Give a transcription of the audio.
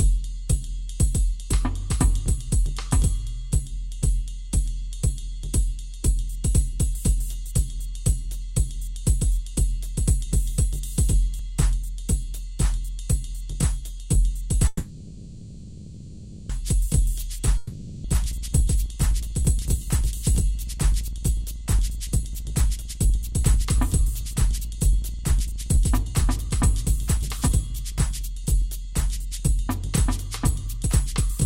(no speech)